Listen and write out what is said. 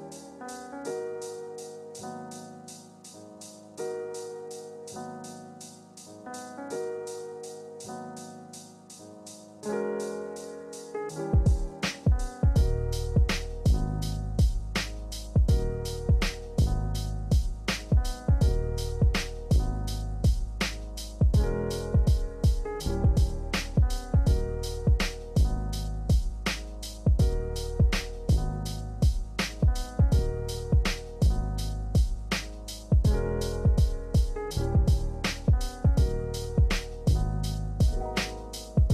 (no speech)